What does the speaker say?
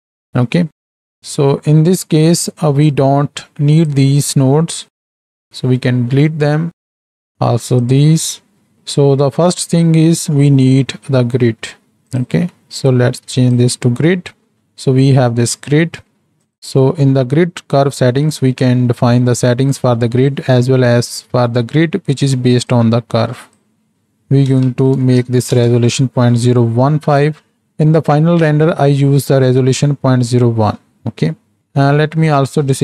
Okay, so in this case we don't need these nodes, so we can delete them. Also these. So the first thing is we need the grid. Okay, so let's change this to grid. So we have this grid. So in the grid curve settings, we can define the settings for the grid as well as for the grid which is based on the curve. We're going to make this resolution 0.015. In the final render, I use the resolution 0.01. Okay, let me also disable